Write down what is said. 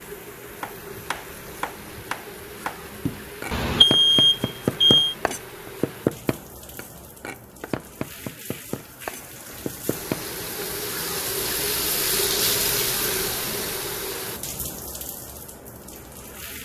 (no speech)